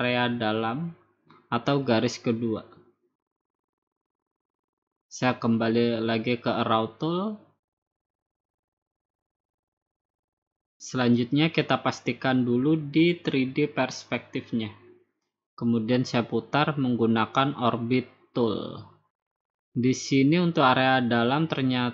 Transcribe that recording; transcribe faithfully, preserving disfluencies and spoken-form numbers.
area dalam atau garis kedua. Saya kembali lagi ke Raw Tool. Selanjutnya kita pastikan dulu di tiga D perspektifnya. Kemudian saya putar menggunakan Orbit Tool. Di sini untuk area dalam ternyata